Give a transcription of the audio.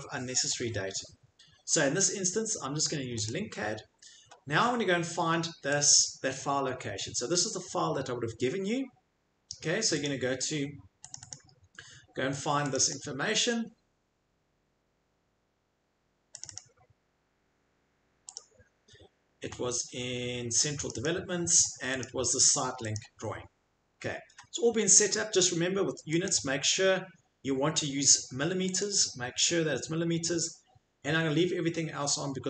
unnecessary data. So in this instance, I'm just going to use LinkCAD. Now I'm going to go and find that file location. So this is the file that I would have given you. Okay, so you're going to go and find this information. It was in Central Developments, and it was the site link drawing. Okay, it's all been set up. Just remember with units, make sure you want to use millimeters. Make sure that it's millimeters. And I'm going to leave everything else on because